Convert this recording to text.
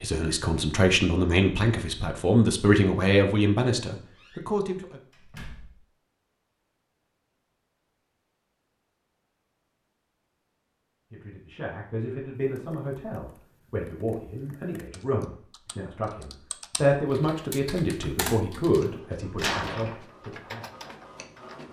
His earnest concentration on the main plank of his platform, the spiriting away of William Bannister, had caused him to... He treated the shack as if it had been a summer hotel, where he could walk in and engage a room. It now struck him that there was much to be attended to before he could, as he put it himself,